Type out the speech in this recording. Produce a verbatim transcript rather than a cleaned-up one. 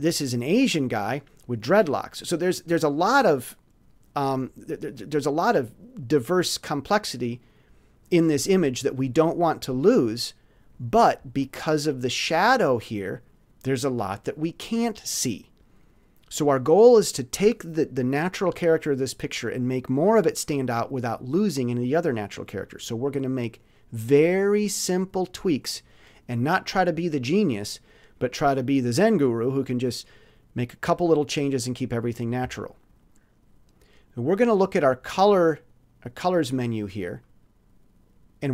this is an Asian guy with dreadlocks. So there's there's a lot of um, there's a lot of diverse complexity in this image that we don't want to lose. But because of the shadow here, there's a lot that we can't see. So our goal is to take the, the natural character of this picture and make more of it stand out without losing any of the other natural characters. So we're going to make very simple tweaks and not try to be the genius, but try to be the Zen guru who can just make a couple little changes and keep everything natural. And we're going to look at our color, our colors menu here.